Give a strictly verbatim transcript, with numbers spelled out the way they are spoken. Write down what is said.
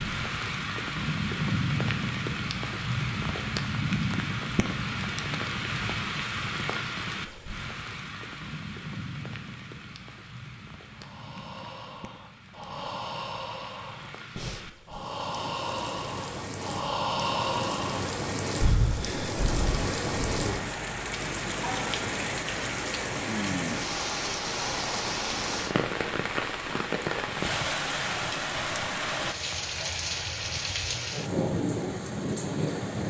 (no speech)